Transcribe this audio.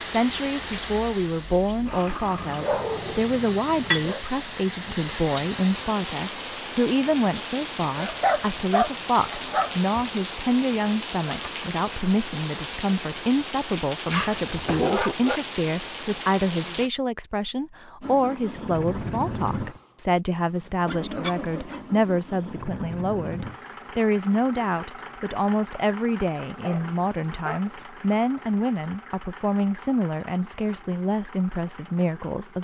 Centuries before we were born or thought of, there was a widely press-agented boy in Sparta who even went so far as to let a fox gnaw his tender young stomach without permitting the discomfort inseparable from such a proceeding to interfere with either his facial expression or his flow of small talk, said to have established a record never subsequently lowered. There is no doubt that almost every day in modern times men and women are performing similar and scarcely less impressive miracles of